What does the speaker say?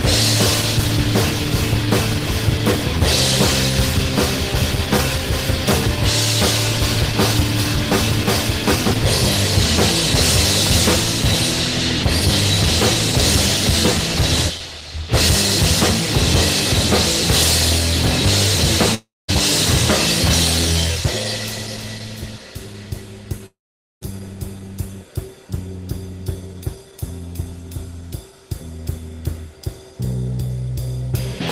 (no speech)